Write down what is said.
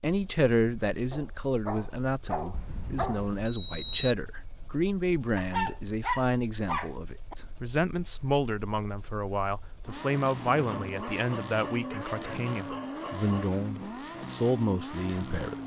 Any Cheddar that isn't colored with annatto is known as white Cheddar. Green Bay brand is a fine example of it. Resentment smoldered among them for a while, to flame out violently at the end of that week in Cartagena. Vendôme, sold mostly in Paris.